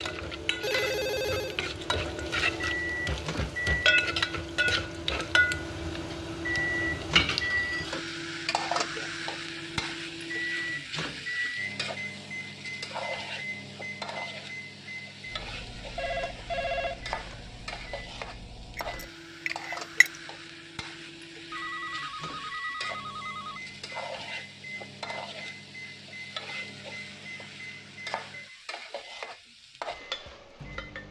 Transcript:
(no speech)